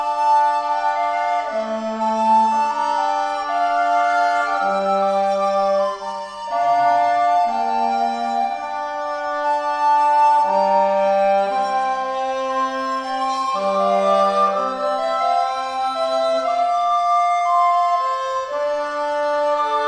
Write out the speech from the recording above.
(no speech)